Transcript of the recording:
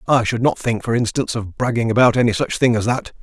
I should not think, for instance, of bragging about any such thing as that.